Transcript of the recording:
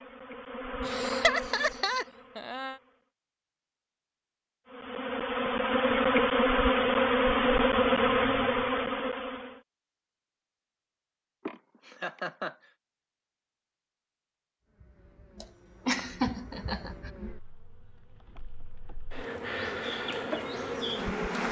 (no speech)